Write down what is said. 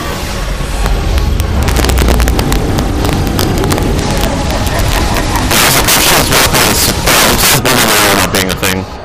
(no speech)